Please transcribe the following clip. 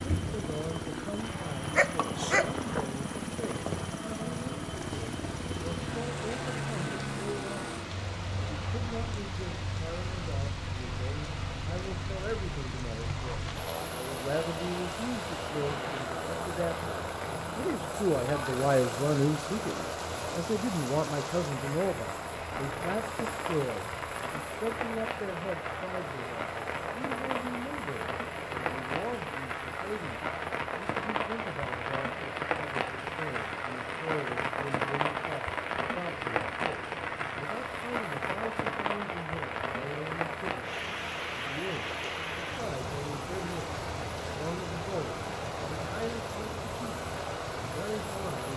I had the wires run in secretly, as I didn't want my cousin to know about it. They flashed the square, and stroking up their heads sideways. We will remember the reward these ladies. You think about that as the square, and the square was being blown up, about to the fish. Without saying 1,000 times in here, I only could. Yes, besides, I was very much. One of the boats, and I was very fond of